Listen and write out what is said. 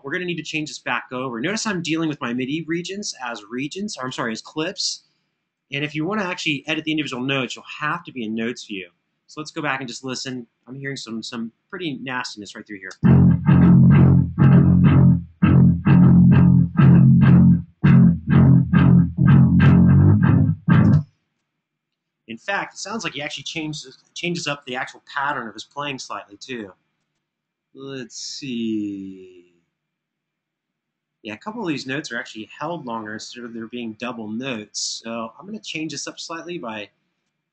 we're going to need to change this back over. Notice I'm dealing with my MIDI regions as clips. And if you want to actually edit the individual notes, you'll have to be in notes view. So let's go back and just listen. I'm hearing some pretty nastiness right through here. In fact, it sounds like he actually changes up the actual pattern of his playing slightly too. Let's see. Yeah, a couple of these notes are actually held longer instead of there being double notes. So I'm going to change this up slightly by